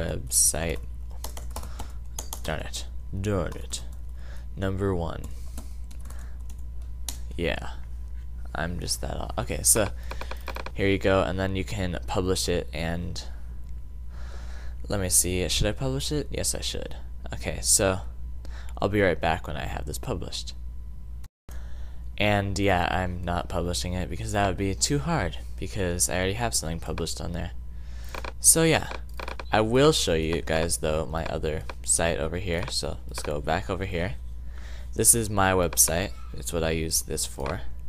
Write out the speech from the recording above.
website. Darn it. Number 1. Yeah, I'm just that off. Okay, so here you go, and then you can publish it, and let me see, should I publish it? Yes, I should. Okay, so I'll be right back when I have this published. And yeah, I'm not publishing it because that would be too hard, because I already have something published on there. So yeah, I will show you guys though my other site over here. So let's go back over here. This is my website. It's what I use this for.